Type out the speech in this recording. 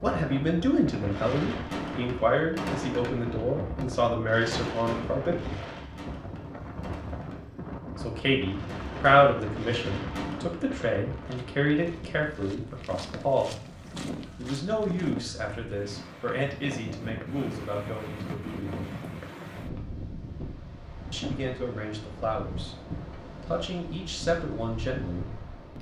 "What have you been doing to them, Helen?" he inquired as he opened the door and saw the Mary Serpent carpet. So Katie, proud of the commission, took the tray and carried it carefully across the hall. It was no use after this for Aunt Izzy to make rules about going into the beauty room. She began to arrange the flowers, touching each separate one gently